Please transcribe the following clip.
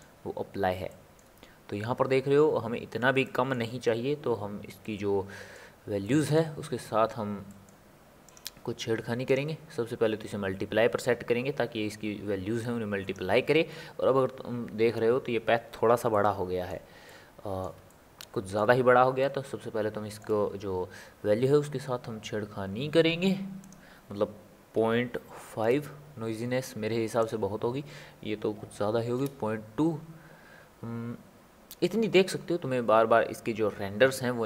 वो अप्लाई है। तो यहाँ पर देख रहे हो हमें इतना भी कम नहीं चाहिए, तो हम इसकी जो वैल्यूज़ है उसके साथ हम कुछ छेड़खानी करेंगे। सबसे पहले तो इसे मल्टीप्लाई पर सेट करेंगे ताकि इसकी वैल्यूज़ हैं उन्हें मल्टीप्लाई करे। और अब अगर तुम देख रहे हो तो ये पैथ थोड़ा सा बड़ा हो गया है, कुछ ज़्यादा ही बड़ा हो गया। तो सबसे पहले तुम इसको जो वैल्यू है उसके साथ हम छेड़खानी करेंगे, मतलब 0.5 नॉइजीनेस मेरे हिसाब से बहुत होगी, ये तो कुछ ज़्यादा ही होगी 0.2 इतनी देख सकते हो। तुम्हें बार बार इसके जो रेंडर्स हैं वो